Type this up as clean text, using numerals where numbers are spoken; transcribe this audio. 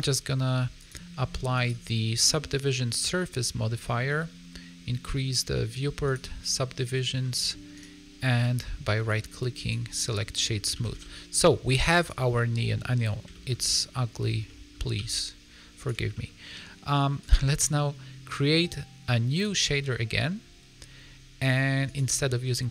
Just gonna apply the subdivision surface modifier, increase the viewport subdivisions, and by right-clicking, select Shade Smooth. So we have our neon. I know it's ugly, please forgive me. Let's now create a new shader again, and instead of using